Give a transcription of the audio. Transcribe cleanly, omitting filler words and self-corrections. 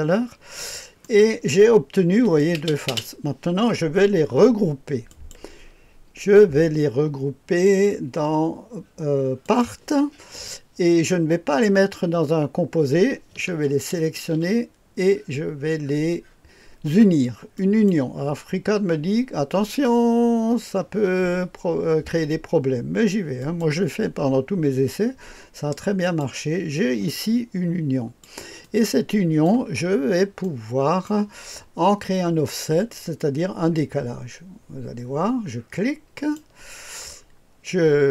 l'heure. Et j'ai obtenu, vous voyez, 2 faces. Maintenant, je vais les regrouper. Je vais les regrouper dans Part. Et je ne vais pas les mettre dans un composé. Je vais les sélectionner et je vais les unir. Une union. Alors, FreeCAD me dit, attention, ça peut créer des problèmes. Mais j'y vais. Hein. Moi, je le fais pendant tous mes essais. Ça a très bien marché. J'ai ici une union. Et cette union, je vais pouvoir en créer un offset, c'est-à-dire un décalage. Vous allez voir, je clique, je